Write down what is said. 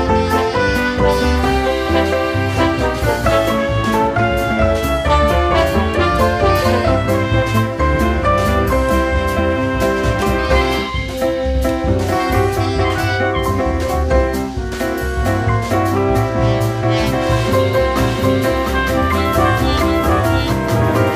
(no speech)